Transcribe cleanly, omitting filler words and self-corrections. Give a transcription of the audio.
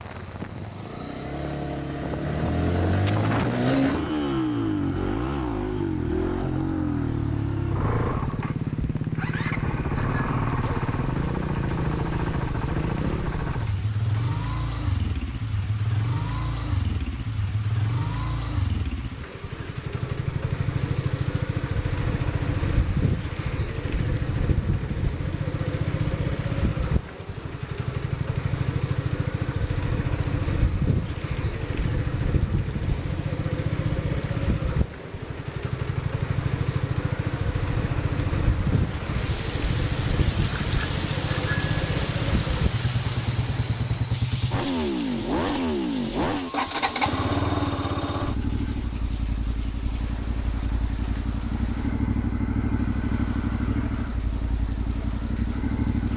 (no speech)